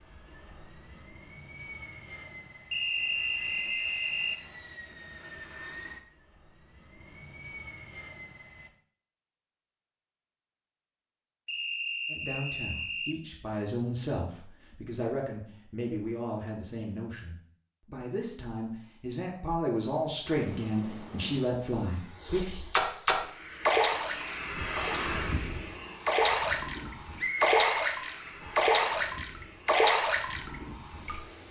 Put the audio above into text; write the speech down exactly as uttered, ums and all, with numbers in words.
Downtown, each by his own self, because I reckon maybe we all had the same notion. By this time, his Aunt Polly was all straight again, and she let fly. Quick.